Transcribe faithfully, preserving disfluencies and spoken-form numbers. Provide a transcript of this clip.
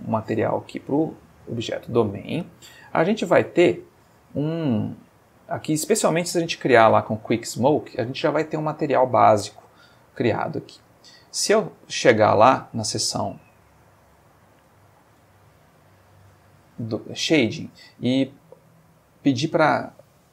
um material aqui para o objeto domain, a gente vai ter um... Aqui, especialmente se a gente criar lá com Quick Smoke, a gente já vai ter um material básico criado aqui. Se eu chegar lá na seção do Shading e pedir para